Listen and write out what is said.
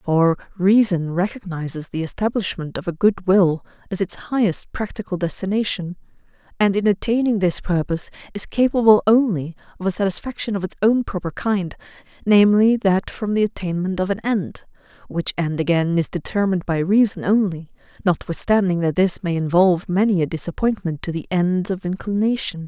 For reason recognizes the establishment of a good will as its highest practical destination, and in attaining this purpose is capable only of a satisfaction of its own proper kind, namely that from the attainment of an end, which end again is determined by reason only, notwithstanding that this may involve many a disappointment to the end of inclination.